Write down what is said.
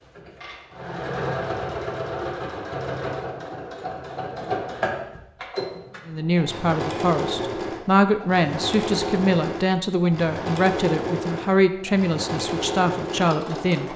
In the nearest part of the forest, Margaret ran, swift as Camilla, down to the window and rapped at it with a hurried tremulousness which startled Charlotte within.